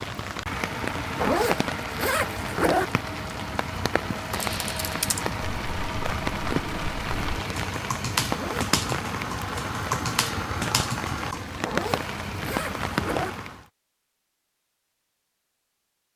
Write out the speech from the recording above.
(no speech)